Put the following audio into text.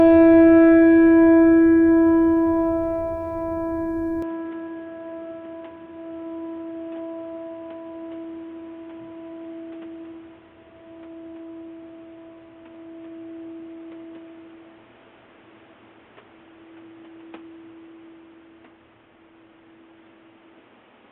(no speech)